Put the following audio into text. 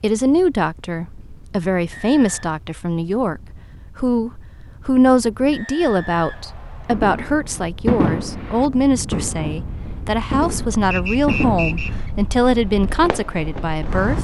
It is a new doctor, a very famous doctor from New York, who knows a great deal about hurts like yours. Old ministers say that a house was not a real home until it had been consecrated by a birth,